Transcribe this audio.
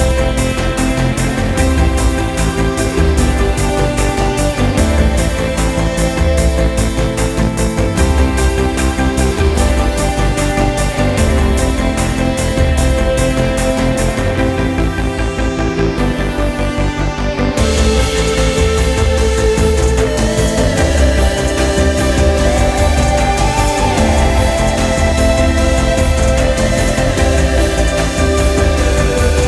(no speech)